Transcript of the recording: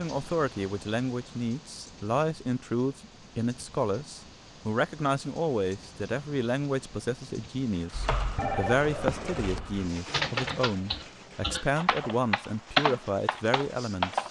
authority which language needs lies in truth in its scholars, who, recognizing always that every language possesses a genius, a very fastidious genius of its own, expand at once and purify its very elements